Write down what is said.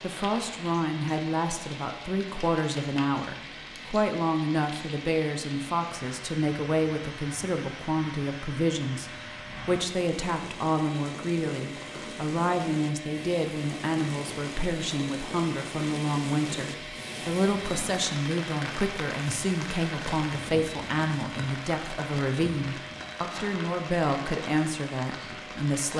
The frost rime had lasted about 3/4 of an hour, quite long enough for the bears and foxes to make away with a considerable quantity of provisions, which they attacked all the more greedily, arriving as they did when the animals were perishing with hunger from the long winter. The little procession moved on quicker and soon came upon the faithful animal in the depth of a ravine. Dr. Norbell could answer that, and the